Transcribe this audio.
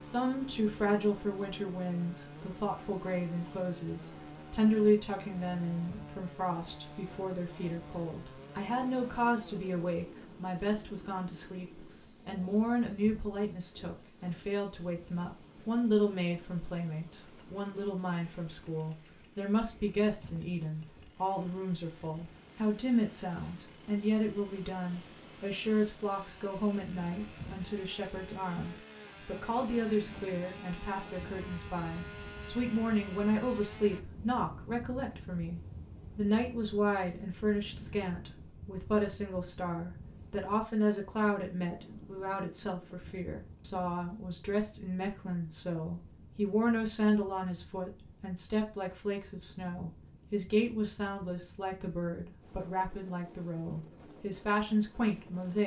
Some, too fragile for winter winds, the thoughtful grave encloses, tenderly tucking them in from frost before their feet are cold. I had no cause to be awake, my best was gone to sleep, and morn a new politeness took, and failed to wake them up. One little maid from playmates, one little mind from school. There must be guests in Eden, all the rooms are full. How dim it sounds, and yet it will be done, as sure as flocks go home at night unto the shepherd's arm. But called the others clear, and passed their curtains by. Sweet morning, when I oversleep, knock, recollect for me. The night was wide, and furnished scant, with but a single star, that often as a cloud it met, blew out itself for fear. Saw, was dressed in Mechlin, so, he wore no sandal on his foot, and stepped like flakes of snow. His gait was soundless like the bird, but rapid like the roe. His fashions quaint, mosaic.